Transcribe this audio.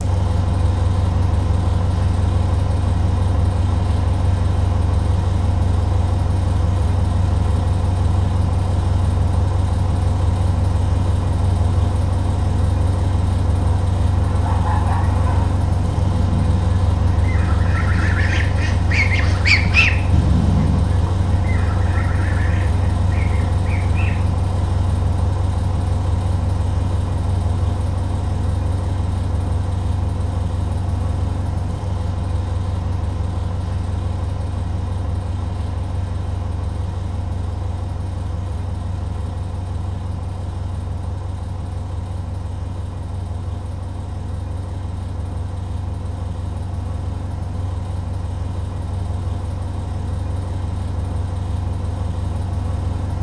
(no speech)